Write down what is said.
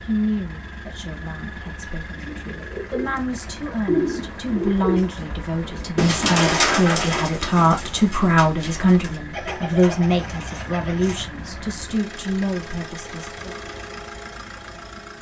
He knew that Chauvelin had spoken the truth. The man was too earnest, too blindly devoted to the misguided cause he had at heart, too proud of his countrymen, of those makers of revolutions, to stoop to low purposeless thought.